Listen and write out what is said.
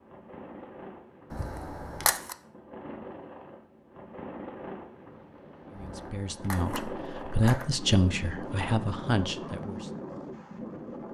Bears them out. But at this juncture, I have a hunch that we're